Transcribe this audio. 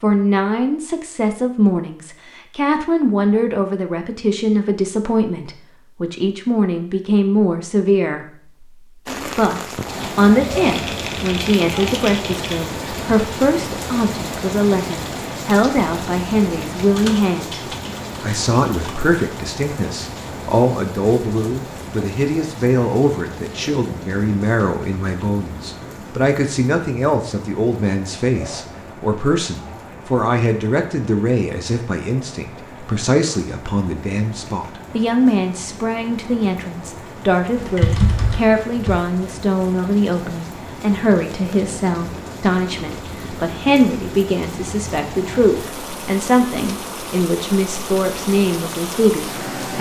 For 9 successive mornings, Catherine wondered over the repetition of a disappointment, which each morning became more severe. But on the 10th, when she entered the breakfast room, her first object was a letter, held out by Henry's willing hand. I saw it with perfect distinctness, all a dull blue, with a hideous veil over it that chilled the very marrow in my bones. But I could see nothing else of the old man's face or person, for I had directed the ray as if by instinct, precisely upon the damned spot. The young man sprang to the entrance, darted through it, carefully drawing the stone over the opening, and hurried to his cell. Astonishment, but Henry began to suspect the truth, and something, in which Miss Thorpe's name was included,